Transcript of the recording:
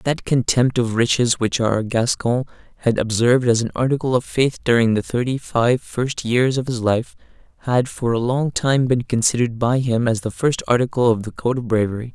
that contempt of riches which our Gascon had observed as an article of faith during the 35 first years of his life, had for a long time been considered by him as the first article of the code of bravery.